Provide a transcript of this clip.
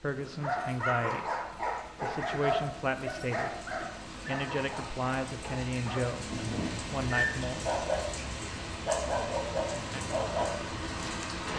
Ferguson's anxieties. The situation flatly stated. Energetic replies of Kennedy and Joe. One night more.